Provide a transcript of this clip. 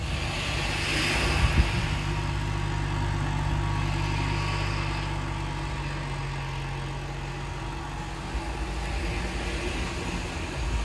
(no speech)